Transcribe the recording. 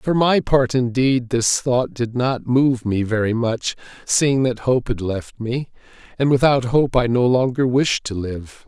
For my part, indeed, this thought did not move me very much, seeing that hope had left me, and without hope I no longer wished to live.